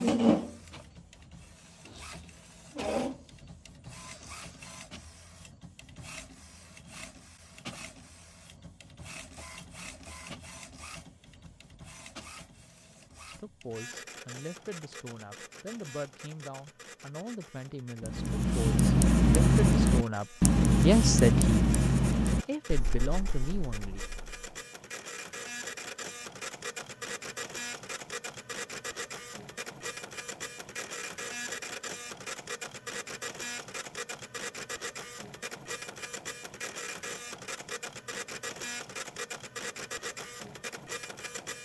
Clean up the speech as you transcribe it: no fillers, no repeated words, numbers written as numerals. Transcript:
The pole and lifted the stone up. Then the bird came down, and all the 20 millers took poles and lifted the stone up. Yes, said he, if it belonged to me only.